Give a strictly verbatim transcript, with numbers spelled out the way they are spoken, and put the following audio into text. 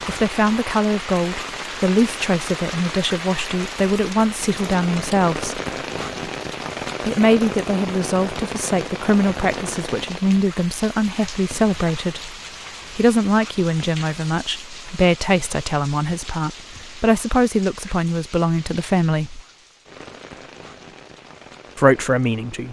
If they found the colour of gold, the least trace of it in a dish of washtu, they would at once settle down themselves. It may be that they had resolved to forsake the criminal practices which had rendered them so unhappily celebrated. He doesn't like you and Jim overmuch. Bad taste, I tell him, on his part, but I suppose he looks upon you as belonging to the family. Wrote for a meaning to you.